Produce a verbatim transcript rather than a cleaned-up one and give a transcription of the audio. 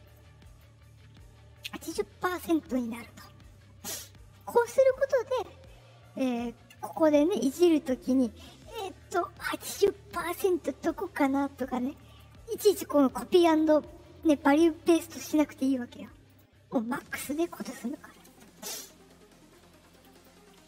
はちじゅっパーセント になると。こうすることで、えー、ここでね、いじるときに、えー、っと、はちじゅっパーセント どこかなとかね、いちいちこのコピー&ね、バリューペーストしなくていいわけよ。もうマックスでことするから。